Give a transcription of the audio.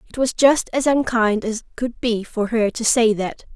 It was just as unkind as could be for her to say that.